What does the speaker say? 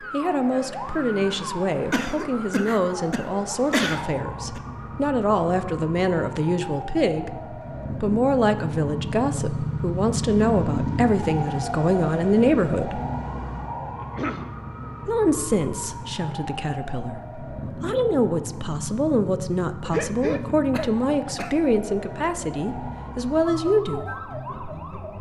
He had a most pertinacious way of poking his nose into all sorts of affairs, not at all after the manner of the usual pig, but more like a village gossip who wants to know about everything that is going on in the neighborhood. "Nonsense!" shouted the caterpillar. "I know what's possible and what's not possible according to my experience and capacity as well as you do.